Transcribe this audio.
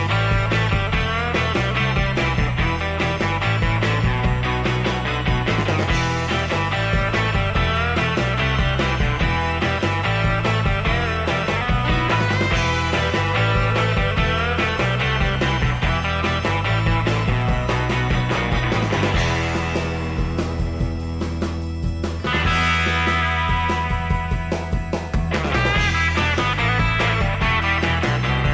(no speech)